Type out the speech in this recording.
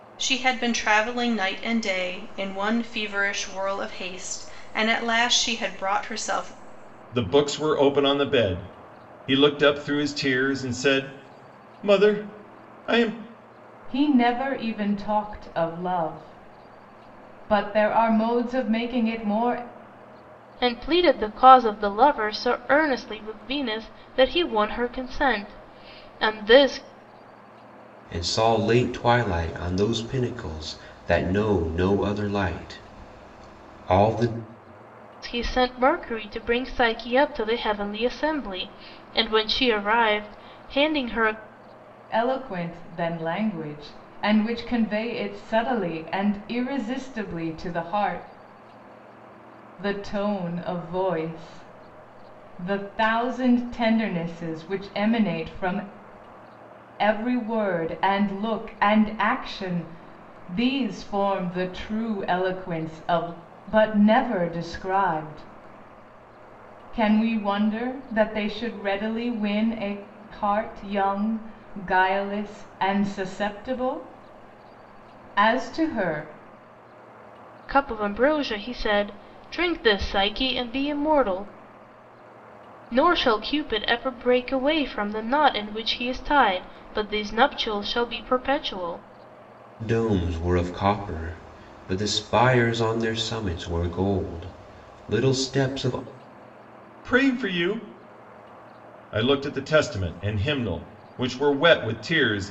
She had been travelling night and day, in one feverish whirl of haste, and at last she had brought herself. The books were open on the bed. He looked up through his tears and said, "Mother, I am..." He never even talked of love. But there are modes of making it more, and pleaded the cause of the lover so earnestly with Venus that he won her consent. And this, and saw late twilight on those pinnacles that know no other light. All the he sent Mercury to bring Psyche up to the heavenly assembly, and when she arrived, handing her eloquent than language, and which convey it subtly and irresistibly to the heart, the tone of voice, the 1,000 tendernesses which emanate from every word and look and action, these form the true eloquence of, but never described. Can we wonder that they should readily win a heart young, guileless, and susceptible? As to her cup of ambrosia, he said, "Drink this, Psyche, and be immortal. Nor shall Cupid ever break away from the knot in which he is tied, but these nuptials shall be perpetual." Domes were of copper, but the spires on their summits were gold. Little steps of praying for you. I looked at the testament and hymnal, which were wet with tears